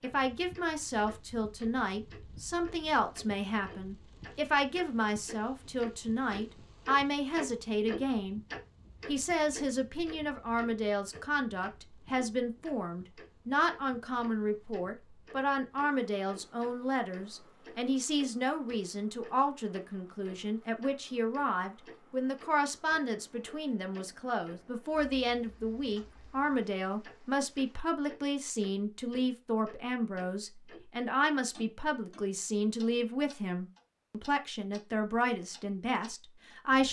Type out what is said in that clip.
If I give myself till tonight, something else may happen. If I give myself till tonight, I may hesitate again. He says his opinion of Armadale's conduct has been formed, not on common report, but on Armadale's own letters, and he sees no reason to alter the conclusion at which he arrived when the correspondence between them was closed. Before the end of the week, Armadale must be publicly seen to leave Thorpe Ambrose, and I must be publicly seen to leave with him. Complexion at their brightest and best, I